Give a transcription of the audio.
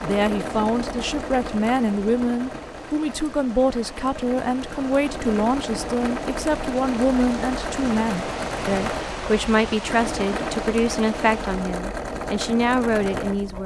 There he found the shipwrecked men and women, whom he took on board his cutter and conveyed to Launceston, except one woman and 2 men, which might be trusted to produce an effect on him, and she now wrote it in these words.